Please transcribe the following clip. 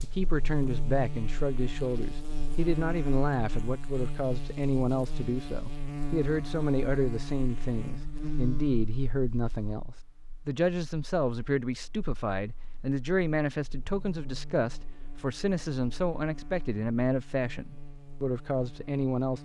The keeper turned his back and shrugged his shoulders. He did not even laugh at what would have caused anyone else to do so. He had heard so many utter the same things. Indeed, he heard nothing else. The judges themselves appeared to be stupefied, and the jury manifested tokens of disgust for cynicism so unexpected in a man of fashion. Would have caused anyone else